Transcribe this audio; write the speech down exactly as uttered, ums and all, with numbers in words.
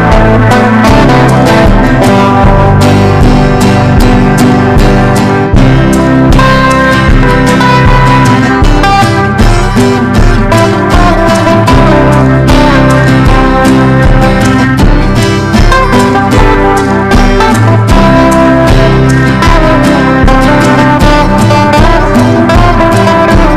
(no speech)